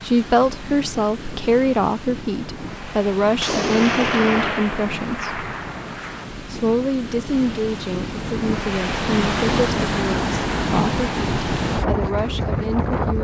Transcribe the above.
She felt herself carried off her feet by the rush of incoherent impressions. Slowly disengaging its significance from the thicket of roots, off her feet by the rush of incoherent